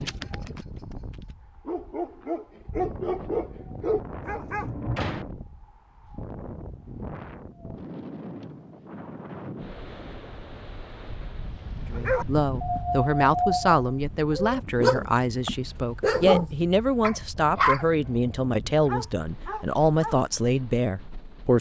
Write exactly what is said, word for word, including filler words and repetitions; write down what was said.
Low, though her mouth was solemn, yet there was laughter in her eyes as she spoke. Yet he never once stopped or hurried me until my tale was done, and all my thoughts laid bare.